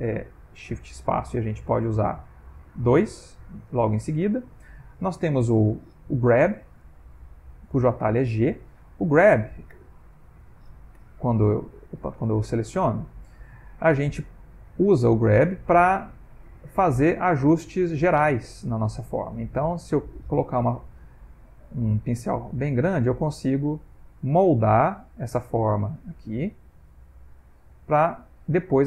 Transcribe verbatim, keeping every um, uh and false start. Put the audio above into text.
é, Shift espaço e a gente pode usar dois logo em seguida. Nós temos o, o grab, cujo atalho é G. O grab, quando eu, opa, quando eu seleciono, a gente usa o grab para fazer ajustes gerais na nossa forma. Então, se eu colocar uma, um pincel bem grande, eu consigo moldar essa forma aqui para depois